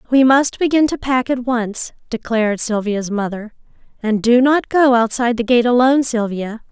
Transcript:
"We must begin to pack at once," declared Sylvia's mother. "And do not go outside the gate alone, Sylvia.